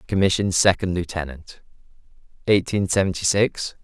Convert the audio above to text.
commissioned 2nd lieutenant. 1876,